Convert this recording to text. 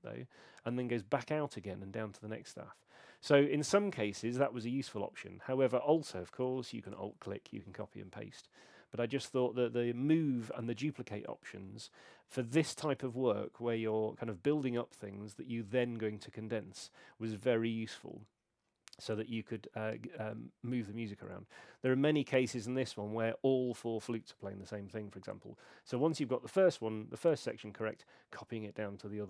though, and then goes back out again and down to the next stuff. So in some cases that was a useful option. However, also of course you can alt click, you can copy and paste. But I just thought that the move and the duplicate options for this type of work where you're kind of building up things that you're then going to condense was very useful, so that you could move the music around. There are many cases in this one where all 4 flutes are playing the same thing, for example. So once you've got the first section correct, copying it down to the other